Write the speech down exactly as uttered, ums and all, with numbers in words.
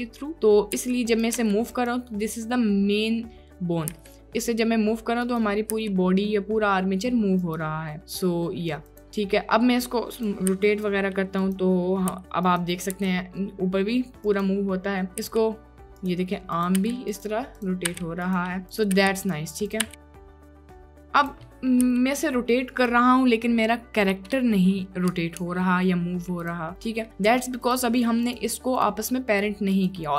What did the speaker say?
Through, तो इसलिए जब मैं इसे मूव कर रहा हूँ तो this is the main bone, इसे जब मैं मूव कर रहा हूँ तो हमारी पूरी बॉडी या पूरा आर्मेचर मूव हो रहा है। सो या ठीक है, अब मैं इसको रोटेट वगैरह करता हूँ तो हाँ, अब आप देख सकते हैं ऊपर भी पूरा मूव होता है। इसको ये देखें, आर्म भी इस तरह रोटेट हो रहा है। So that's nice. ठीक है, अब मैं इसे रोटेट कर रहा हूँ लेकिन मेरा कैरेक्टर नहीं रोटेट हो रहा या मूव हो रहा। ठीक है, दैट्स बिकॉज अभी हमने इसको आपस में पेरेंट नहीं किया।